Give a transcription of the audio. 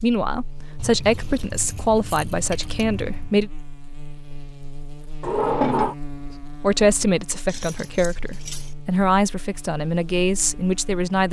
Meanwhile, such expertness qualified by such candor made it or to estimate its effect on her character, and her eyes were fixed on him in a gaze in which there was neither